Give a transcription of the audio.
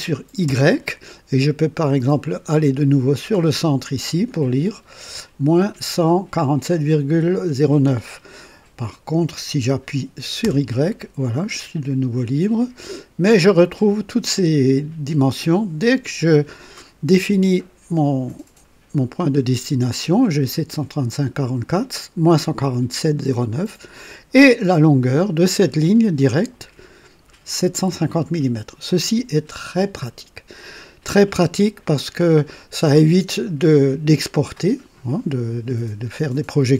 sur Y, et je peux par exemple aller de nouveau sur le centre ici pour lire moins 147,09. Par contre, si j'appuie sur Y, voilà, je suis de nouveau libre, mais je retrouve toutes ces dimensions. Dès que je définis mon point de destination, j'ai 735,44, moins 147,09, et la longueur de cette ligne directe, 750 mm. Ceci est très pratique. Très pratique parce que ça évite d'exporter, de faire des projections